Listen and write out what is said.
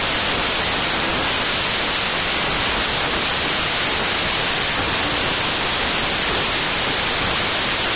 (no speech)